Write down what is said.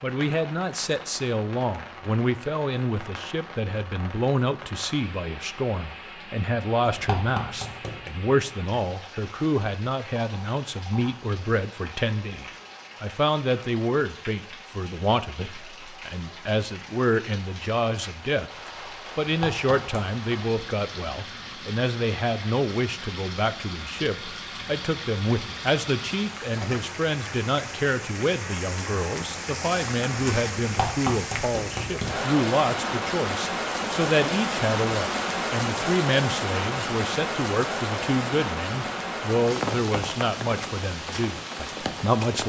But we had not set sail long when we fell in with a ship that had been blown out to sea by a storm, and had lost her masts, and worse than all, her crew had not had an ounce of meat or bread for 10 days. I found that they were faint for the want of it, and as it were in the jaws of death. But in a short time they both got well, and as they had no wish to go back to the ship, I took them with me. As the chief and his friends did not care to wed the young girls, the 5 men who had been the crew of Paul's ship drew lots for choice, so that each had a wife. And the 3 men slaves were set to work for the 2 good men, though there was not much for them to do. Not much